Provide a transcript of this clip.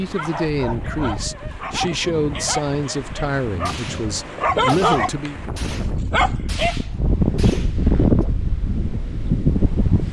heat of the day increased, she showed signs of tiring, which was little to be...